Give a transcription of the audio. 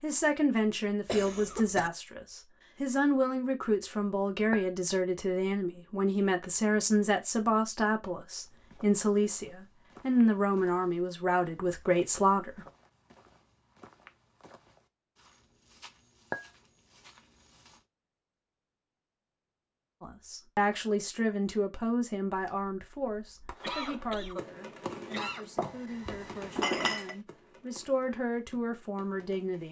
His second venture in the field was disastrous. His unwilling recruits from Bulgaria deserted to the enemy when he met the Saracens at Sebastopolis in Cilicia, and the Roman army was routed with great slaughter. Actually striven to oppose him by armed force, but he pardoned her, and after secluding her for a short time, restored her to her former dignity.